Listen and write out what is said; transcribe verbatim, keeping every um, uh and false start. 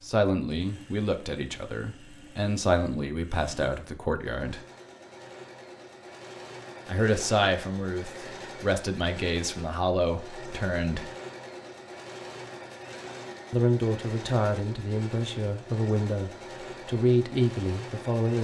Silently, we looked at each other, and silently we passed out of the courtyard. I heard a sigh from Ruth, wrested my gaze from the hollow, turned. Mother and daughter retired into the embrasure of a window to read eagerly the following